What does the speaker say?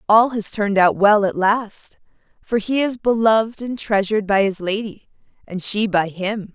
All has turned out well at last, for he is beloved and treasured by his lady, and she by him.